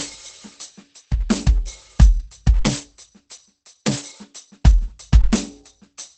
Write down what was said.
(no speech)